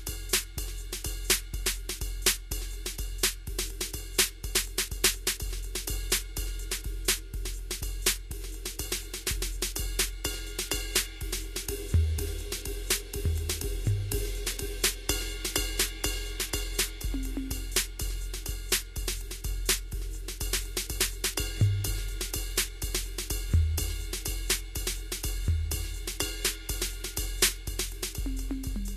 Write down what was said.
(no speech)